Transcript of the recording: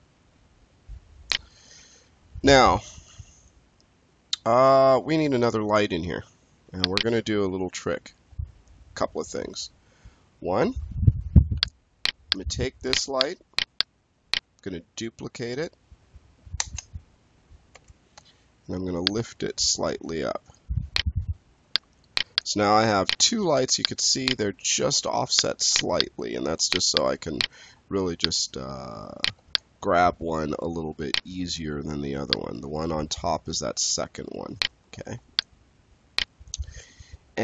Now, we need another light in here, and we're going to do a little trick. A couple of things. One, I'm going to take this light, I'm going to duplicate it, and I'm going to lift it slightly up. So now I have two lights. You can see they're just offset slightly, and that's just so I can really just grab one a little bit easier than the other one. The one on top is that second one. Okay.